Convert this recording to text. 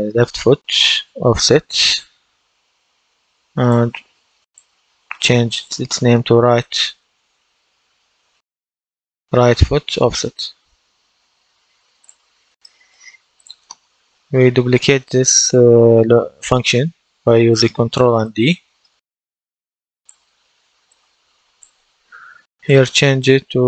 left foot offset and change its name to right foot offset. We duplicate this function by using Ctrl and D. Here change it to